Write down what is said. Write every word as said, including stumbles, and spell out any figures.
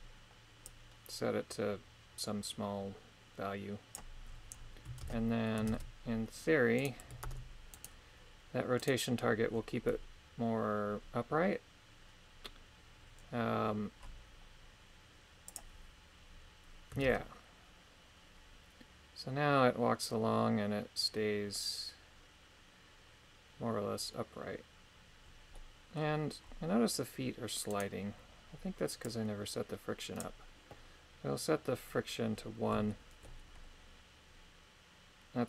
set it to some small value. And then in theory, that rotation target will keep it more upright. Um, yeah. So now it walks along and it stays more or less upright. And I notice the feet are sliding. I think that's because I never set the friction up. We'll set the friction to one. That